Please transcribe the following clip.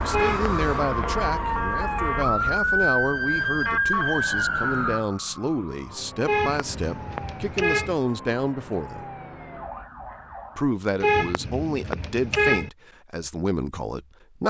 Stayed in there by the track, and after about half an hour, we heard the two horses coming down slowly, step by step, kicking the stones down before them. Proved that it was only a dead faint, as the women call it,